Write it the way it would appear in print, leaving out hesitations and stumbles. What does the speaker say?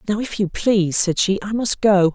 "Now, if you please," said she, "I must go.